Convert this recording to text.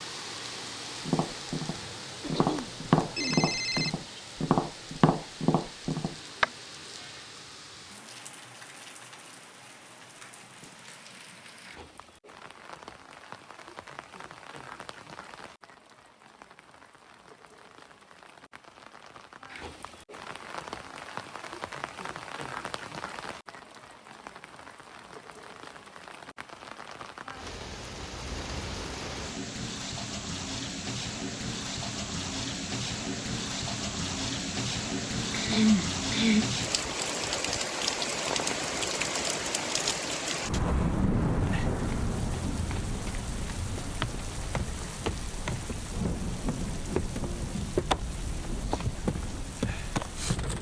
(no speech)